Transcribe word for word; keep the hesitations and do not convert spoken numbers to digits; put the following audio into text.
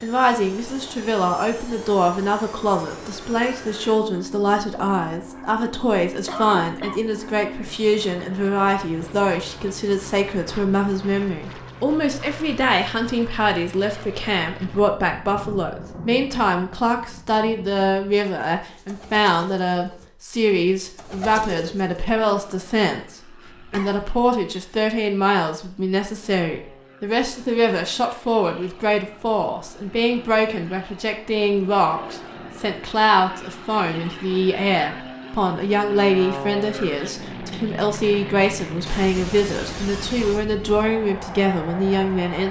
and rising, Mrs. Travilla opened the door of another closet, displaying to the children's delighted eyes other toys as fine and in as great profusion and variety as those she considered sacred to her mother's memory. Almost every day hunting parties left for camp and brought back buffaloes. Meantime Clark studied the river and found that a series of rapids made a perilous descent, and that a portage of thirteen miles would be necessary. The rest of the river shot forward with greater force, and being broken by projecting rocks, sent clouds of foam into the air. Upon a young lady friend of his, to whom Elsie Grayson was paying a visit, and the two were in the drawing room together when the young men entered.